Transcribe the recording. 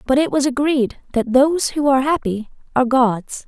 But it was agreed that those who are happy are gods.